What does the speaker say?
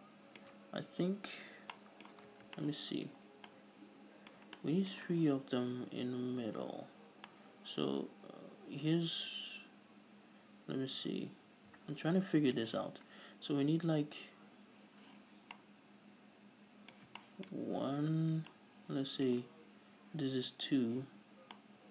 I think, let me see, we need 3 of them in the middle. So here's, let me see, I'm trying to figure this out. So we need like 1, let's say this is 2,